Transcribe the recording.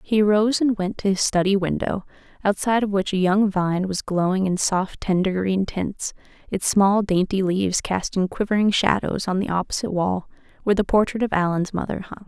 He rose and went to his study window, outside of which a young vine was glowing in soft, tender green tints, its small, dainty leaves casting quivering shadows on the opposite wall, where the portrait of Alan's mother hung.